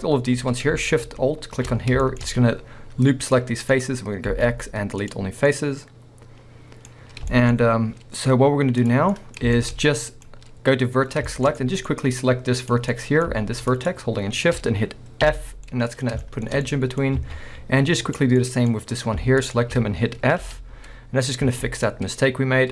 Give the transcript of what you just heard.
all of these ones here, Shift Alt, click on here. It's going to loop select these faces. We're going to go X and delete only faces. And so what we're going to do now is just go to vertex select and just quickly select this vertex here and this vertex, holding in Shift, and hit F, and that's going to put an edge in between. And just quickly do the same with this one here, select him and hit F, and that's just going to fix that mistake we made.